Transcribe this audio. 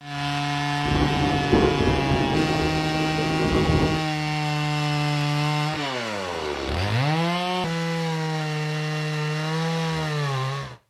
(no speech)